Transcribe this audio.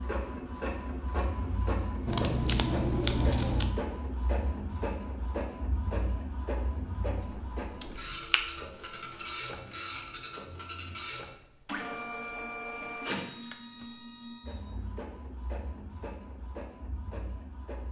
(no speech)